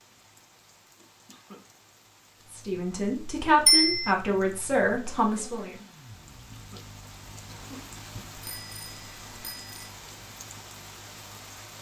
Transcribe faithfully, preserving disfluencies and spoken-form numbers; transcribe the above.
Steventon to Captain, afterwards Sir Thomas William.